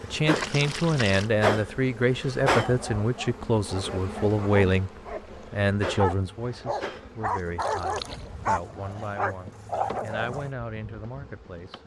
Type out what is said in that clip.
The chant came to an end, and the three gracious epithets in which it closes were full of wailing, and the children's voices were very high, out one by one. And I went out into the marketplace,